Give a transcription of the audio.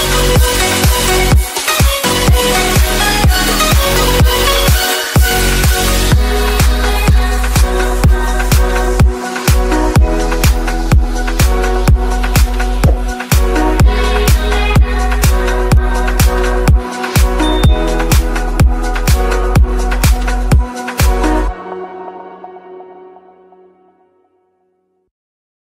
(no speech)